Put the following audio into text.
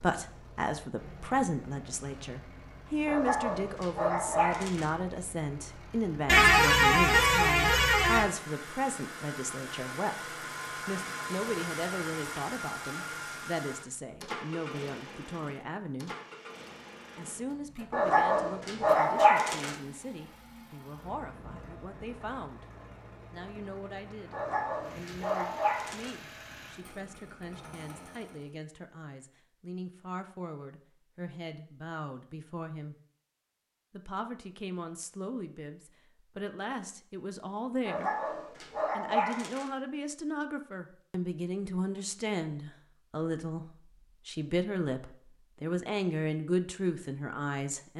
But as for the present legislature, here Mr. Dick Overend sadly nodded assent in advance of the time. As for the present legislature, well, nobody had ever really thought about them. That is to say, nobody on Pretoria Avenue. As soon as people began to look into the condition change in the city, they were horrified at what they found. Now you know what I did. And you know me. She pressed her clenched hands tightly against her eyes, leaning far forward, her head bowed before him. The poverty came on slowly, Bibbs, but at last it was all there. And I didn't know how to be a stenographer. I'm beginning to understand. A little. She bit her lip. There was anger and good truth in her eyes,